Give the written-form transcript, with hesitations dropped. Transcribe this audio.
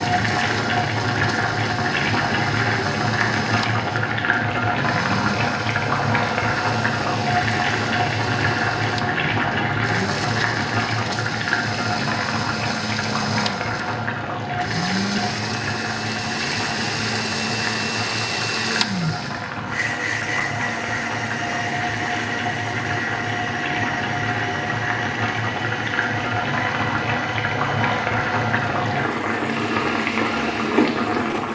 (no speech)